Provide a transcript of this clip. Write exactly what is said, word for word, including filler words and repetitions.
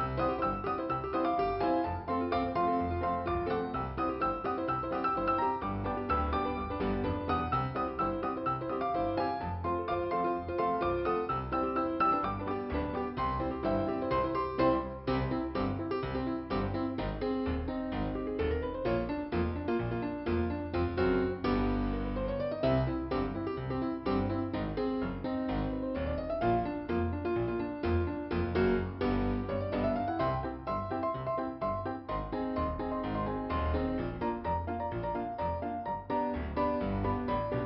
(no speech)